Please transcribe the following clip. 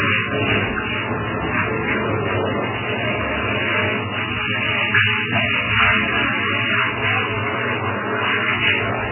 (no speech)